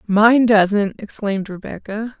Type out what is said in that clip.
Mine doesn't, exclaimed Rebecca.